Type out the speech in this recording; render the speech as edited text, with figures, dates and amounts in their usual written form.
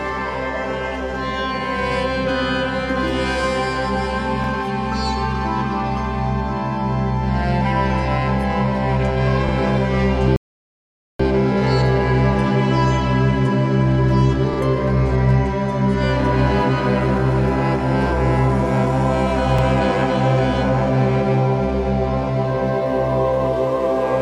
(no speech)